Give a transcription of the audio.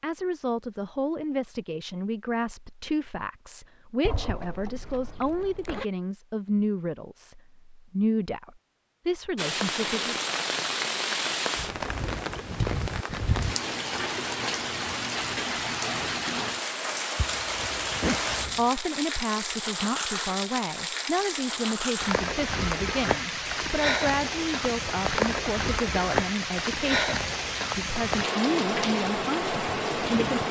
As a result of the whole investigation, we grasp two facts, which, however, disclose only the beginnings of new riddles, new doubt. This relationship is... often in a past which is not too far away. None of these limitations exist in the beginning, but are gradually built up in the course of development and education. The present move in the unconscious, in the